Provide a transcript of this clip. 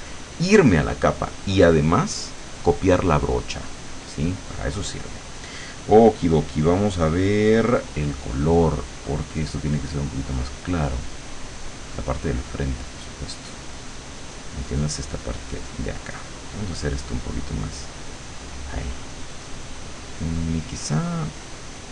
irme a la capa y además copiar la brocha, ¿sí? Para eso sirve. Okidoki, vamos a ver el color, porque esto tiene que ser un poquito más claro. La parte del frente, por supuesto. ¿Entiendes? Esta parte de acá. Vamos a hacer esto un poquito más ahí. Y quizá